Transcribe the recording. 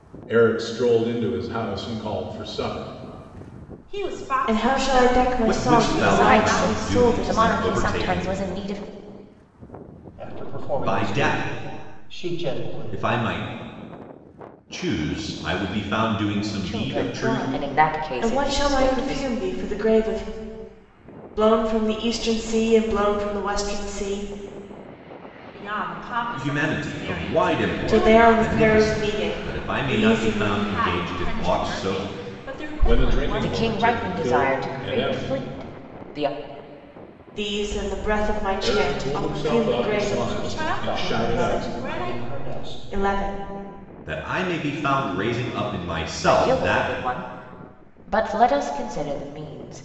Eric strolled into his house and called for supper. He was fast. And how shall I deck my song besides the soldiers? The monarchy sometimes was in need of... After performing by death, she gently, if I might choose, I would be found doing some deed of truth. And in that case, and what shall my perfume be for the grave of... blown from the eastern sea and blown from the western sea? Humanity of wide import, to there on the Paris meeting, but if I may not be found engaged in aught so, when the king rightly desired to create a fleet. These and the breath of my chant, I'll perfume the grave of 11. That I may be found raising up in myself that one. But let us consider the means.